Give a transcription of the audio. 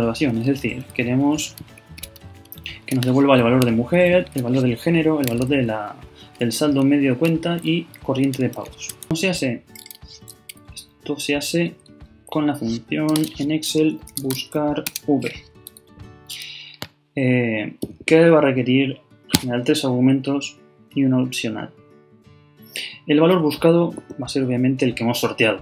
evasión, es decir, queremos que nos devuelva el valor de mujer, el valor del género, el valor del saldo medio de cuenta y corriente de pagos. ¿Cómo se hace? Esto se hace con la función en Excel buscar v. Que va a requerir generar 3 argumentos y uno opcional. El valor buscado va a ser obviamente el que hemos sorteado.